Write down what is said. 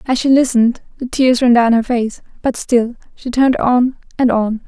As she listened, the tears ran down her face, but still she turned on and on.